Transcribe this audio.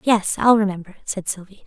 Yes, I'll remember, said Sylvie.